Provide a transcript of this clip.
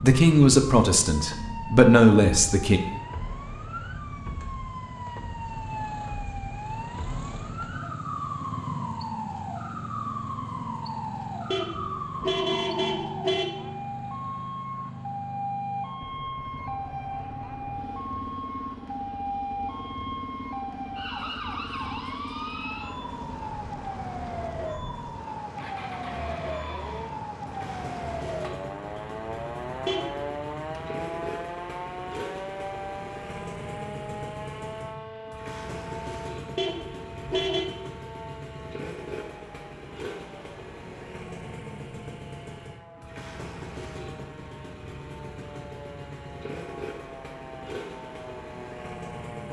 The king was a Protestant, but no less the king.